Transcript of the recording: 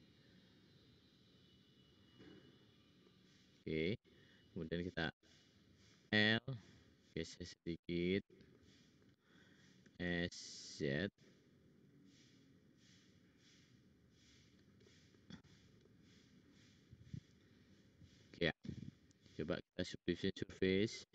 Oke, kemudian kita L, geser sedikit, SZ, oke ya. Coba kita subdivision surface,